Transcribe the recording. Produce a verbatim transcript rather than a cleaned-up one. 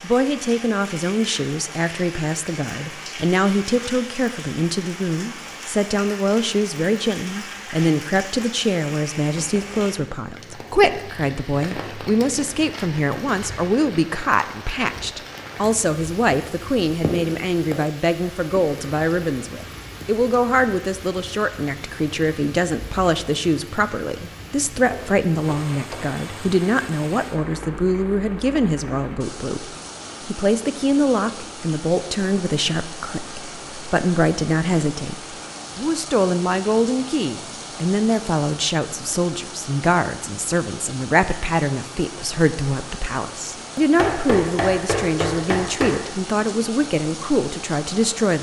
The boy had taken off his own shoes after he passed the guard, and now he tiptoed carefully into the room, set down the royal shoes very gently, and then crept to the chair where His Majesty's clothes were piled. "Quick!" cried the boy. "We must escape from here at once, or we will be caught and patched." Also, his wife, the queen, had made him angry by begging for gold to buy ribbons with. It will go hard with this little short-necked creature if he doesn't polish the shoes properly. This threat frightened the long-necked guard, who did not know what orders the Boolooroo had given his royal boot-blue. He placed the key in the lock, and the bolt turned with a sharp click. Button-Bright did not hesitate. "Who has stolen my golden key?" And then there followed shouts of soldiers and guards and servants, and the rapid pattern of feet was heard throughout the palace. He did not approve of the way the strangers were being treated, and thought it was wicked and cruel to try to destroy them.